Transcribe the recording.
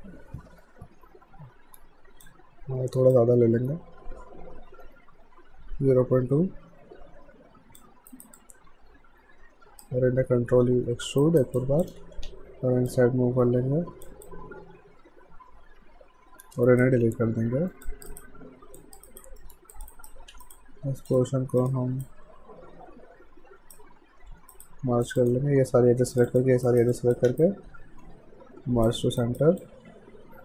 थोड़ा ज़्यादा ले लेंगे 0.2 और इन्हें कंट्रोल एक्सट्रूड एक और बार और इन साइड मूव कर लेंगे और इन्हें डिलीट कर देंगे। इस पोर्शन को हम मार्च कर लेंगे, ये सारी एजेस सेलेक्ट करके मार्च टू सेंटर